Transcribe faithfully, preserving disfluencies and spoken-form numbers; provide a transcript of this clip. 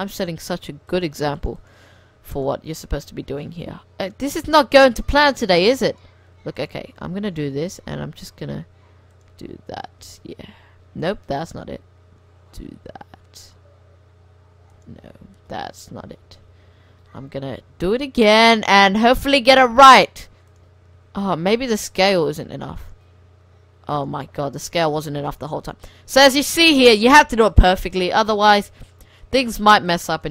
I'm setting such a good example for what you're supposed to be doing here. Uh, this is not going to plan today, is it? Look, okay, I'm gonna do this, and I'm just gonna do that. Yeah. Nope, that's not it. Do that. No, that's not it. I'm gonna do it again, and hopefully get it right. Oh, maybe the scale isn't enough. Oh my god, the scale wasn't enough the whole time. So as you see here, you have to do it perfectly, otherwise things might mess up.